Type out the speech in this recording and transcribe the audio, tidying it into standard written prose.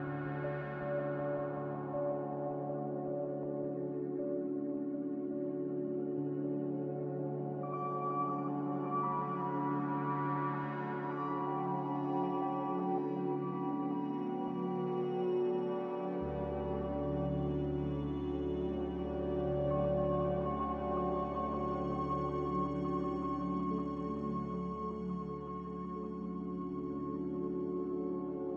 (no speech)